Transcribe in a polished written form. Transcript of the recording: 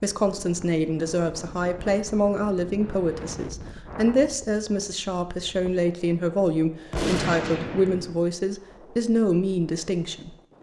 Miss Constance Naden deserves a high place among our living poetesses, and this, as Mrs. Sharp has shown lately in her volume, entitled Women's Voices, is no mean distinction.